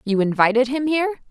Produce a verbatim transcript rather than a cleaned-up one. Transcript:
You invited him here?